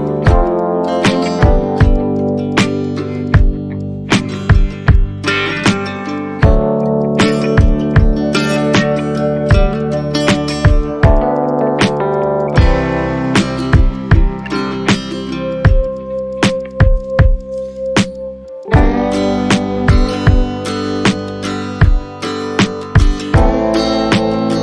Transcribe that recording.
(no speech)